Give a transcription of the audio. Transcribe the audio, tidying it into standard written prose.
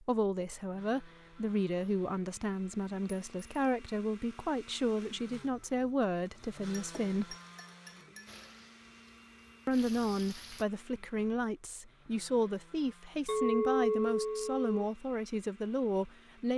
Of all this, however, the reader who understands Madame Goesler's character will be quite sure that she did not say a word to Phineas Finn. And anon, by the flickering lights, you saw the thief hastening by the most solemn authorities of the law,